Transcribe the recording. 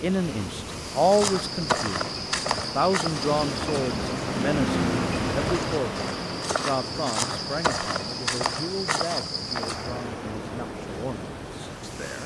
In an instant, all was confused. 1,000 drawn swords menacing from every quarter. Godfrey sprang upon it with a jeweled dagger he had drawn from his nuptial ornaments.